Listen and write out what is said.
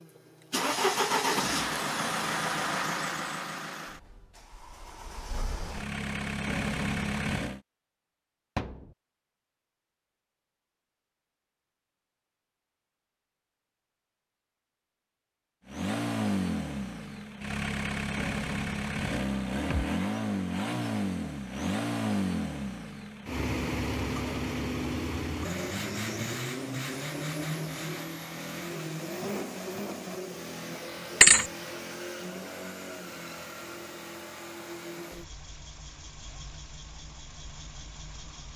(no speech)